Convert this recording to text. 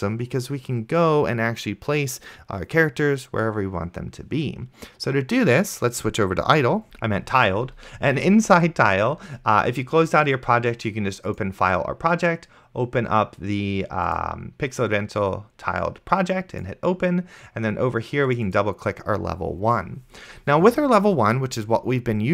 because we can go and actually place our characters wherever we want them to be. So to do this, let's switch over to idle. I meant tiled. And inside tile, if you closed out of your project, you can just open file or project, open up the Pixel Adventure tiled project and hit open. And then over here, we can double click our level 1. Now with our level 1, which is what we've been using